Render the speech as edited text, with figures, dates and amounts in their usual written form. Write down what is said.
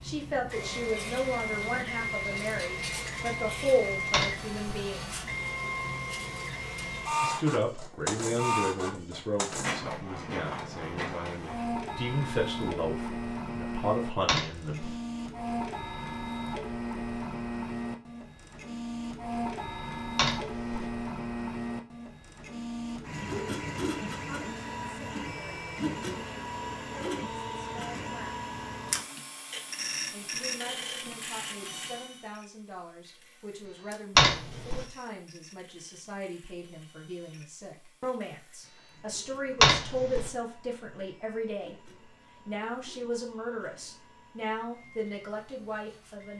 She felt that she was no longer one half of a Mary, but the whole of a human being. He stood up, gravely ungirdled, and disrobed himself in his gown, saying resignedly, Demon fetched a loaf and a pot of honey in the... $7,000, which was rather more than 4 times as much as society paid him for healing the sick. Romance, a story which told itself differently every day. Now she was a murderess. Now the neglected wife of an